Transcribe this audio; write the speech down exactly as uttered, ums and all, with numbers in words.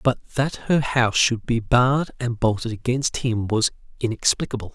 but that her house should be barred and bolted against him was inexplicable.